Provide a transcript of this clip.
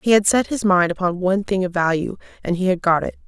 He had set his mind upon one thing of value, and he had got it.